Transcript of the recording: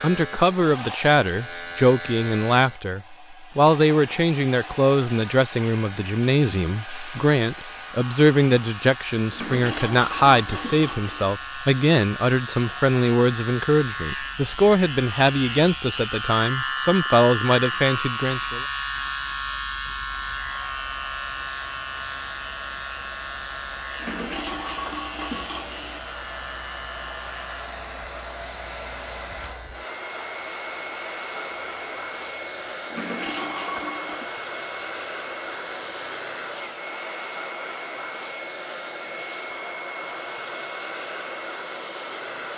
Under cover of the chatter, joking, and laughter, while they were changing their clothes in the dressing room of the gymnasium, Grant, observing the dejection Springer could not hide to save himself, again uttered some friendly words of encouragement. The score had been heavy against us at the time. Some fellows might have fancied Grant's